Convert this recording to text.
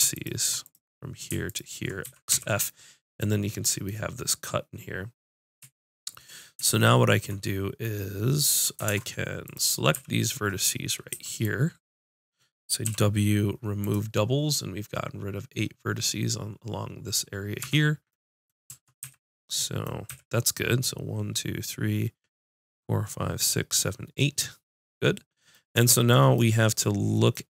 vertices from here to here, XF. And then you can see we have this cut in here. So now what I can do is I can select these vertices right here. Say W remove doubles, and we've gotten rid of 8 vertices along this area here. So that's good. So 1, 2, 3, 4, 5, 6, 7, 8. Good. And so now we have to look